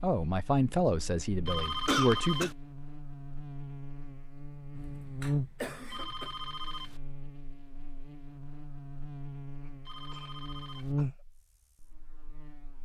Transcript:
Oh, my fine fellow, says he to Billy. You are too big.